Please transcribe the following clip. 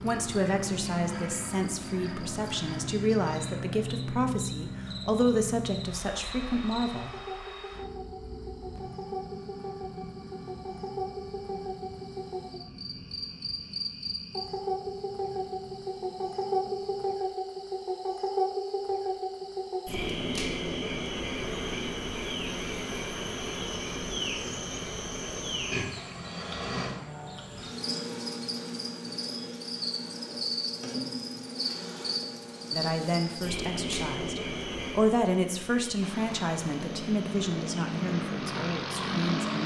Once to have exercised this sense-freed perception is to realize that the gift of prophecy, although the subject of such frequent marvel, that I then first exercised, or that in its first enfranchisement the timid vision does not yearn for its old screens and